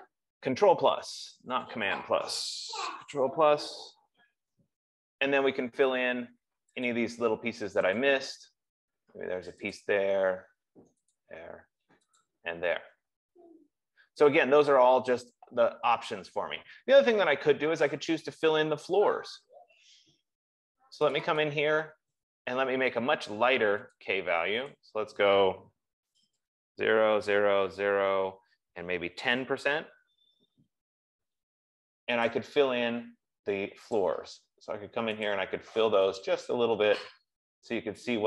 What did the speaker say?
Control plus, not Command plus. Control plus. And then we can fill in any of these little pieces that I missed. Maybe there's a piece there, there, and there. So again, those are all just the options for me. The other thing that I could do is I could choose to fill in the floors. So let me come in here and let me make a much lighter K value. So let's go 0, 0, 0, and maybe 10%. And I could fill in the floors. So I could come in here and I could fill those just a little bit so you could see what